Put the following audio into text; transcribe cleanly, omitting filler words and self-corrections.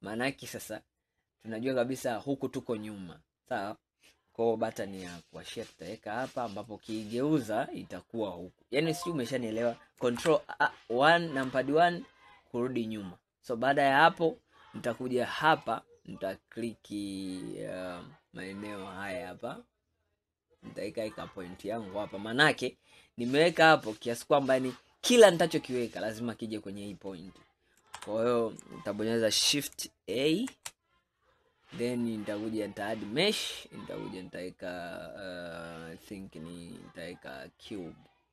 Maana yake sasa tunajua kabisa huku tuko nyuma. Sawa? Kwa button ya kuwashia tutaweka hapa, ambapo kiigeuza itakuwa huku. Yaani sio, umeshanielewa? Control 1 numpad 1 kurudi nyuma. So baada ya hapo nitakuja hapa, nitakliki maeneo haya hapa. Nitaweka point yangu hapa. Manake nimeweka hapo kiasi kwamba ni kila nitachokiweka lazima kije kwenye hii point. Kwa hiyo nitabonyeza shift A, then nitakuja nita-add mesh, nitakuja nitaweka I think nitaweka cube.